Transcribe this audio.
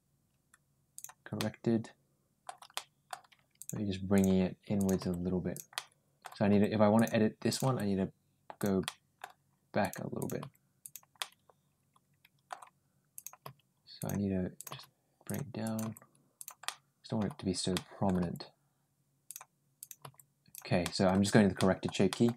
corrected. Maybe just bringing it inwards a little bit. So I need to, if I want to edit this one, I need to go back a little bit. So I need to just bring it down. Just don't want it to be so prominent. Okay, so I'm just going to the corrected shape key.